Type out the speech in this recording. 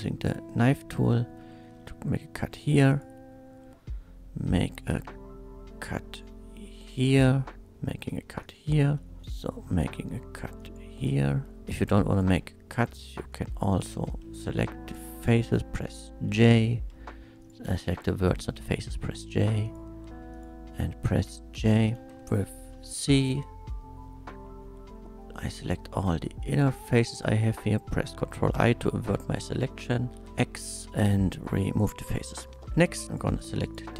using the knife tool to make a cut here, make a cut here, making a cut here, so making a cut here. If you don't want to make cuts, you can also select the faces, press J, select the words, not the faces, press J, and press J. With C, I select all the inner faces I have here, press Ctrl I to invert my selection, X, and remove the faces. Next, I'm going to select